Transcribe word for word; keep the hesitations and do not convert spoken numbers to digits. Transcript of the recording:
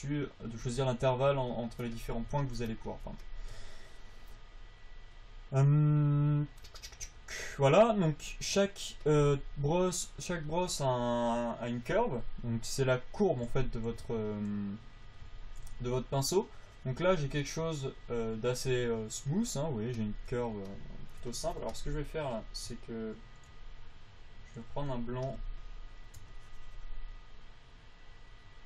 de choisir l'intervalle en, entre les différents points que vous allez pouvoir peindre. Hum, voilà, donc chaque euh, brosse, chaque brosse a, un, a une curve, donc c'est la courbe en fait de votre euh, de votre pinceau. Donc là j'ai quelque chose euh, d'assez euh, smooth, hein, vous voyez, j'ai une curve euh, plutôt simple. Alors ce que je vais faire là, c'est que je vais prendre un blanc.